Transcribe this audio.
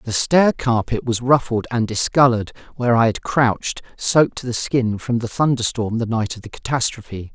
The stair carpet was ruffled and discoloured where I had crouched, soaked to the skin from the thunderstorm the night of the catastrophe.